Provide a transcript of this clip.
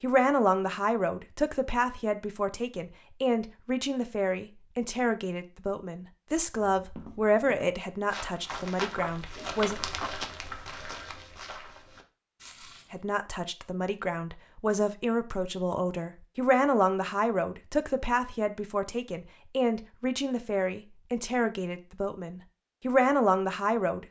He ran along the high road, took the path he had before taken, and, reaching the ferry, interrogated the boatman. This glove, wherever it had not touched the muddy ground, was of irreproachable odor. He ran along the high road, took the path he had before taken, and, reaching the ferry, interrogated the boatman. He ran along the high road,